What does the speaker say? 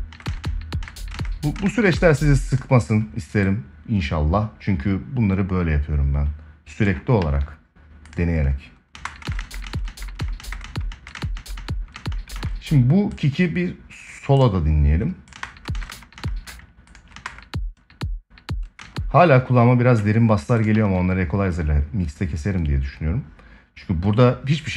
Bu süreçler sizi sıkmasın isterim inşallah. Çünkü bunları böyle yapıyorum ben. Sürekli olarak, deneyerek. Şimdi bu kick'i bir soloda dinleyelim. Hala kulağıma biraz derin basslar geliyor ama onları equalizer ile mixte keserim diye düşünüyorum. Çünkü burada hiçbir şey